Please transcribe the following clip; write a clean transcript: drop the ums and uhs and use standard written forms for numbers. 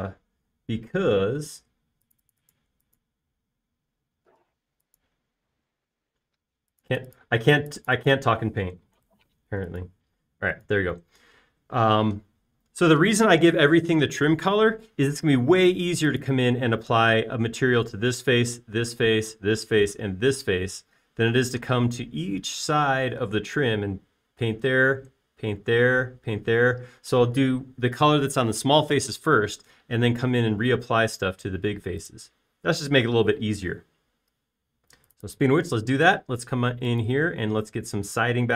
because I can't talk in Paint, apparently. All right, there you go. So the reason I give everything the trim color is it's gonna be way easier to come in and apply a material to this face, this face, this face, and this face than it is to come to each side of the trim and paint there, paint there, paint there. So I'll do the color that's on the small faces first and then come in and reapply stuff to the big faces. Let's just make it a little bit easier. So speaking of which, let's do that. Let's come in here and let's get some siding back.